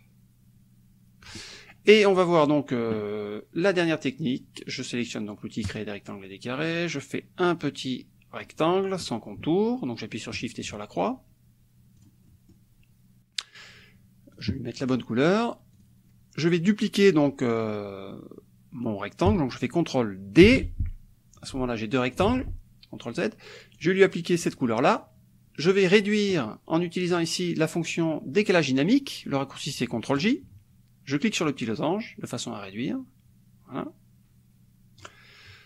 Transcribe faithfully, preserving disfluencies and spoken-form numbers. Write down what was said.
Et on va voir donc euh, la dernière technique. Je sélectionne donc l'outil créer des rectangles et des carrés. Je fais un petit rectangle sans contour. Donc j'appuie sur Shift et sur la croix. Je vais lui mettre la bonne couleur. Je vais dupliquer donc euh, mon rectangle. Donc je fais contrôle D. À ce moment-là, j'ai deux rectangles. contrôle Z. Je vais lui appliquer cette couleur-là. Je vais réduire en utilisant ici la fonction décalage dynamique. Le raccourci c'est contrôle J. Je clique sur le petit losange de façon à réduire. Voilà.